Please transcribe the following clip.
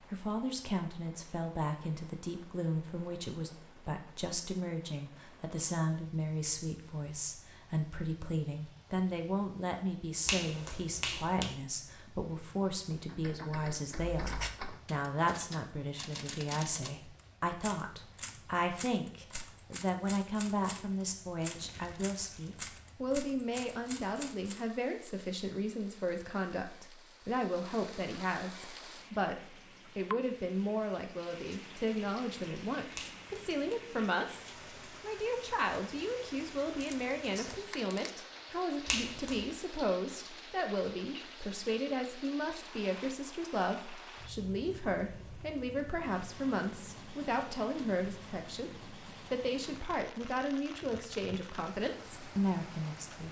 Her father's countenance fell back into the deep gloom from which it was but just emerging at the sound of Mary's sweet voice and pretty pleading. "Then they won't let me be say in peace and quietness, but will force me to be as wise as they are. Now that's not British liberty, I say. I think that when I come back from this voyage I will speak." Willoughby may undoubtedly have very sufficient reasons for his conduct, and I will hope that he has, but it would have been more like Willoughby to acknowledge them at once. "Concealing it from us? My dear child, do you accuse Willoughby and Marianne of concealment? How is it to be supposed that Willoughby, persuaded as he must be of your sister's love, should leave her, and leave her perhaps for months, without telling her of his affection? That they should part without a mutual exchange of confidence?" American excuse.